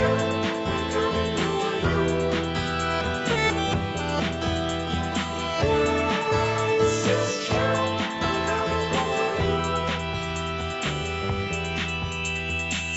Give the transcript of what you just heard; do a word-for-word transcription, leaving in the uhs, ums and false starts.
(no speech)